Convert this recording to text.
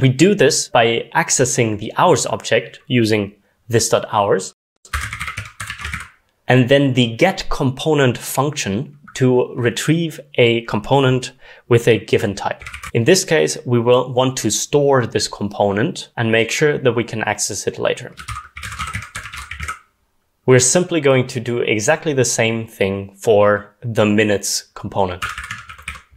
We do this by accessing the hours object using this.hours, and then the getComponent function to retrieve a component with a given type. In this case, we will want to store this component and make sure that we can access it later. We're simply going to do exactly the same thing for the minutes component.